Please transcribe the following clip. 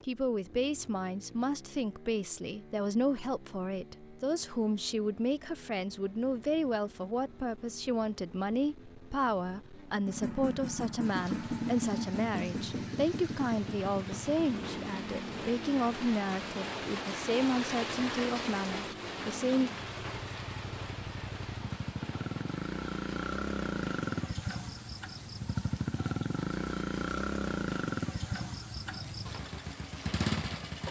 People with base minds must think basely. There was no help for it. Those whom she would make her friends would know very well for what purpose she wanted money, power, and the support of such a man in such a marriage. Thank you kindly all the same, she added, breaking off her narrative with the same uncertainty of manner, the same